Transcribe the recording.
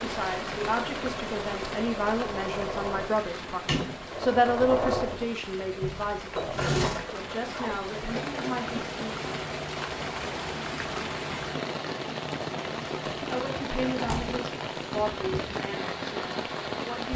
Besides, the object is to prevent any violent measures on my brother's part, so that a little precipitation may be advisable. Yet just now, repenting of my hasty I would contain it on his walking to Annex, and what he